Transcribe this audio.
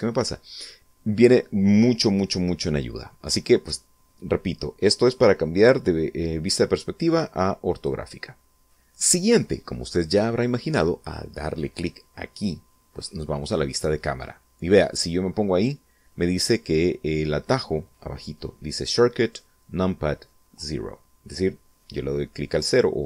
¿qué me pasa? Viene mucho en ayuda. Así que, pues, repito, esto es para cambiar de vista de perspectiva a ortográfica. Siguiente, como usted ya habrá imaginado, al darle clic aquí, pues nos vamos a la vista de cámara. Y vea, si yo me pongo ahí, me dice que el atajo, abajito, dice Shortcut Numpad 0. Es decir, yo le doy clic al 0 o